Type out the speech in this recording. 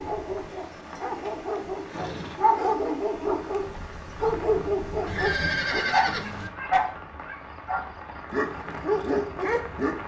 (no speech)